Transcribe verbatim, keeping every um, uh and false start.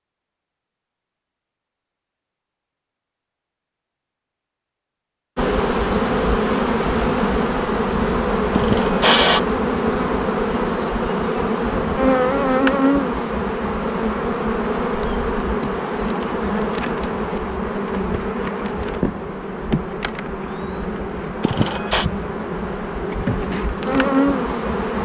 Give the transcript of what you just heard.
(no speech)